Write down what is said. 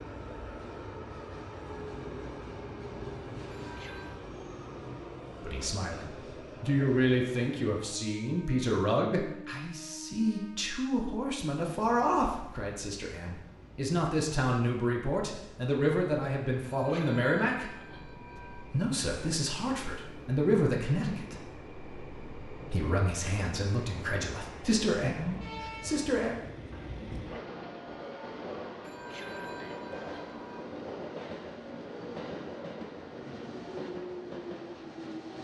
But he's smiling. Do you really think you have seen Peter Rugg? I see 2 horsemen afar off, cried Sister Anne. Is not this town Newburyport, and the river that I have been following the Merrimack? No, sir, this is Hartford, and the river the Connecticut. He wrung his hands and looked incredulous. Sister Anne, Sister Anne.